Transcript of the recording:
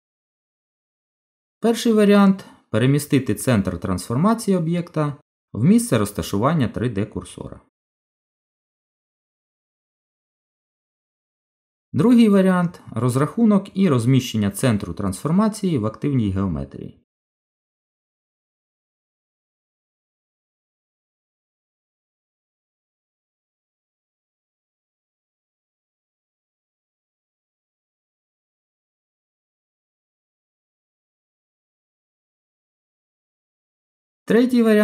Перший варіант – перемістити центр трансформації об'єкта в місце розташування 3D-курсора. Другий варіант – розрахунок і розміщення центру трансформації в активній геометрії. Третій варіант